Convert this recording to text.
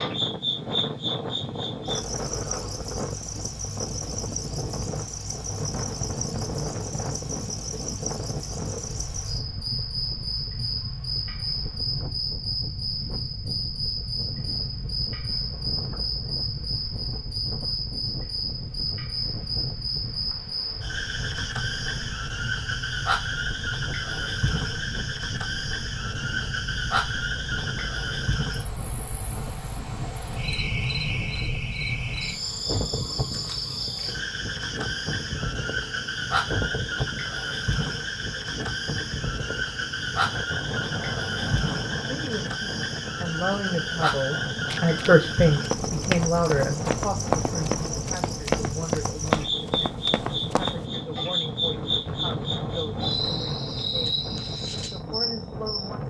Allowing the trouble, I first think, became louder as the cost returned to the passengers and wandered along to the tent. I could hear the warning voice of the house and those who were in the state. So Gordon slowed once